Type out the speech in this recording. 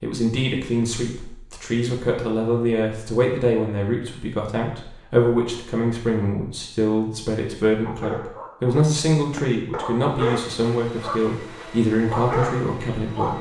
It was indeed a clean sweep. The trees were cut to the level of the earth to wait the day when their roots would be got out, over which the coming spring would still spread its verdant cloak. There was not a single tree which could not be used for some work of skill, either in carpentry or cabinet work.